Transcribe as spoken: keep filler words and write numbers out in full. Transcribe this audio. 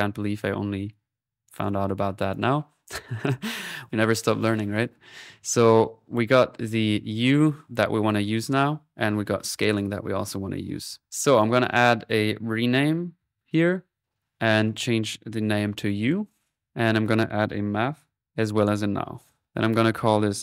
Can't believe I only found out about that now. We never stop learning, right? So we got the U that we want to use now, and we got scaling that we also want to use. So I'm going to add a rename here and change the name to U. And I'm going to add a math as well as a now. Then I'm going to call this